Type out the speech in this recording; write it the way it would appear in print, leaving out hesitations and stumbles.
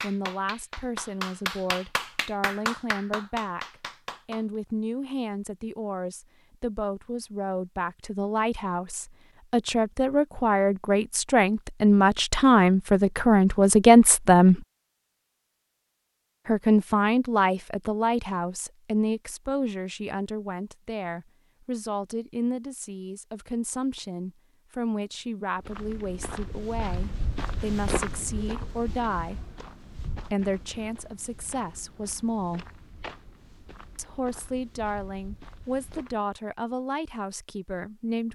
When the last person was aboard, Darling clambered back, and with new hands at the oars, the boat was rowed back to the lighthouse, a trip that required great strength and much time, for the current was against them. Her confined life at the lighthouse and the exposure she underwent there resulted in the disease of consumption, from which she rapidly wasted away. They must succeed or die, and their chance of success was small. Horseleigh Darling was the daughter of a lighthouse keeper named